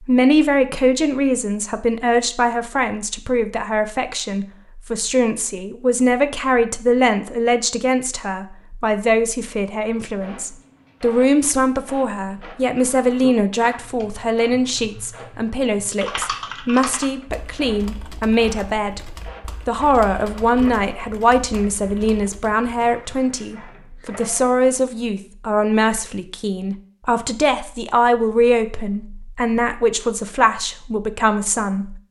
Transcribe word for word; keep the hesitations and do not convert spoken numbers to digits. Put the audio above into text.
Many very cogent reasons have been urged by her friends to prove that her affection for Struensee was never carried to the length alleged against her by those who feared her influence. The room swam before her, yet Miss Evelina dragged forth her linen sheets and pillow slips, musty but clean, and made her bed. The horror of one night had whitened Miss Evelina's brown hair at twenty, for the sorrows of youth are unmercifully keen. After death the eye will reopen, and that which was a flash will become a sun.